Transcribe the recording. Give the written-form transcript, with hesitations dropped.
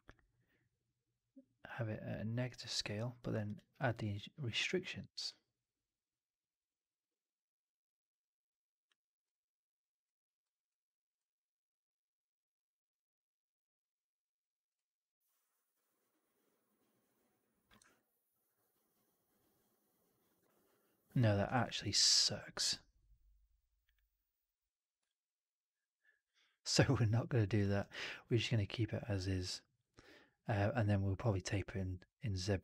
have it at a negative scale, but then add the restrictions. No, that actually sucks. So we're not going to do that. We're just going to keep it as is. And then we'll probably taper in Z